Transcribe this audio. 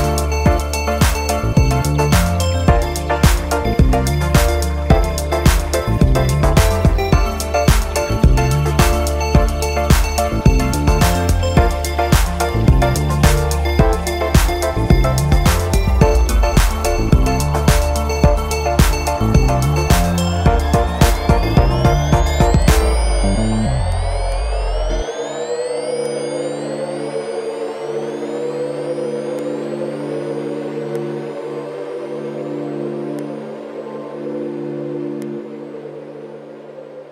(no speech)